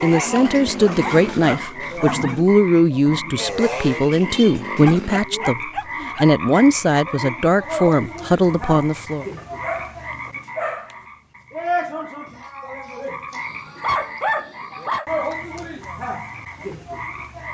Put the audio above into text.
In the center stood the great knife, which the Boolooroo used to split people in two when he patched them, and at one side was a dark form huddled upon the floor.